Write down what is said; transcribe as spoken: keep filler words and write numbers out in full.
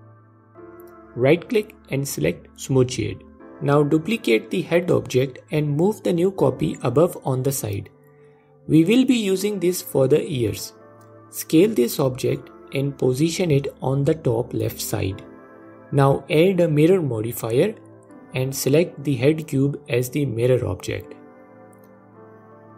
Right-click and select Smooth Shade. Now duplicate the head object and move the new copy above on the side. We will be using this for the ears. Scale this object and position it on the top left side. Now add a mirror modifier and select the head cube as the mirror object.